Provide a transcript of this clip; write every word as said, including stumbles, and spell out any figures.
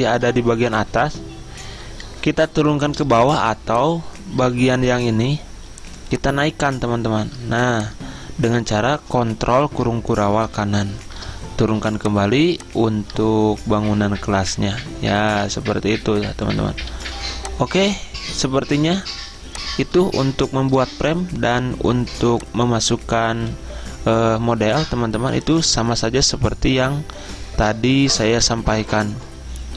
ada di bagian atas, kita turunkan ke bawah, atau bagian yang ini kita naikkan teman-teman. Nah, dengan cara kontrol kurung kurawal kanan, turunkan kembali untuk bangunan kelasnya. Ya, seperti itu ya teman-teman. Oke, sepertinya itu untuk membuat frame dan untuk memasukkan uh, model teman-teman, itu sama saja seperti yang tadi saya sampaikan.